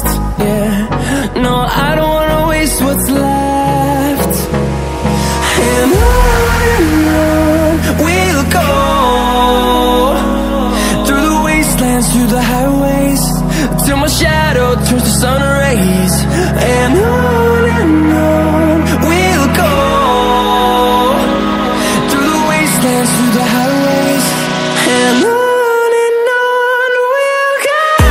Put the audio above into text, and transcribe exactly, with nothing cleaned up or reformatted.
Yeah, no, I don't wanna waste what's left. And on we'll go, through the wastelands, through the highways, till my shadow turns to sun rays. And on and on we'll go, through the wastelands, through the highways, and on.